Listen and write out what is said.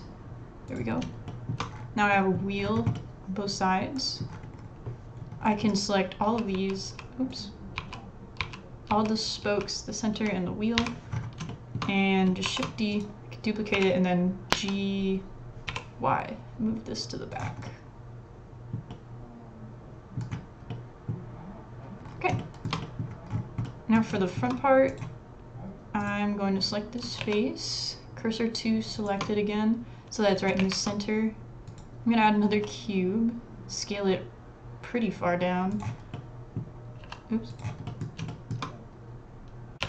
There we go. Now I have a wheel on both sides. I can select all of these, oops, all the spokes, the center and the wheel, and just Shift D, duplicate it, and then G, Y, move this to the back. Okay. Now for the front part, I'm going to select this face, cursor to selected again, so that it's right in the center. I'm going to add another cube, scale it pretty far down. Oops.